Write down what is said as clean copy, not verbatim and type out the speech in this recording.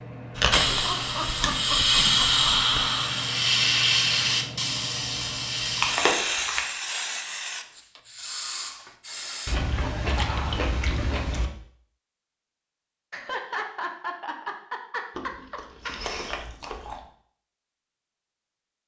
(no speech)